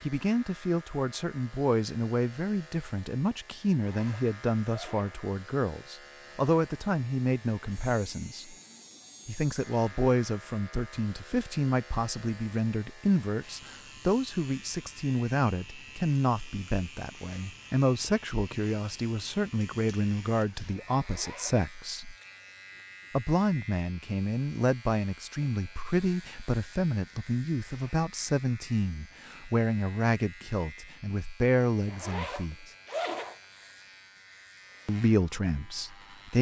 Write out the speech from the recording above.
he began to feel toward certain boys in a way very different and much keener than he had done thus far toward girls, although at the time he made no comparisons. He thinks that while boys of from 13 to 15 might possibly be rendered inverts, those who reach 16 without it cannot be bent that way, and though sexual curiosity was certainly greater in regard to the opposite sex. A blind man came in, led by an extremely pretty but effeminate-looking youth of about 17, wearing a ragged kilt and with bare legs and feet. Real tramps.